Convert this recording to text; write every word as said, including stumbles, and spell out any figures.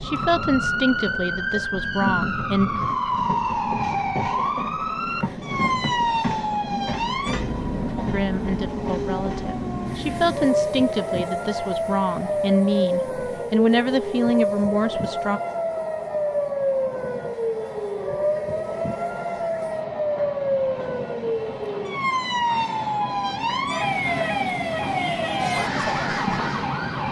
She felt instinctively that this was wrong, and grim and difficult relative. She felt instinctively that this was wrong and mean, and whenever the feeling of remorse was strong,